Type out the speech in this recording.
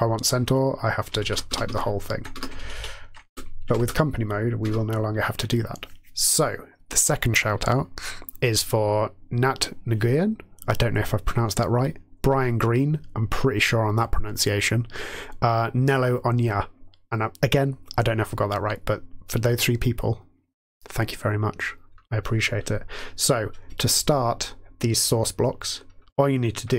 I want Centaur, I have to just type the whole thing. But with company mode, we will no longer have to do that. So the second shout out is for Nat Nguyen. I don't know if I've pronounced that right. Brian Green, I'm pretty sure on that pronunciation. Nello Onya. And again, I don't know if I got that right, but for those 3 people, thank you very much. I appreciate it. So to start these source blocks, all you need to